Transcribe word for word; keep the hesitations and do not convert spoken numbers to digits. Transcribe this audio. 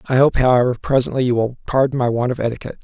I hope, however, presently you will pardon my want of etiquette.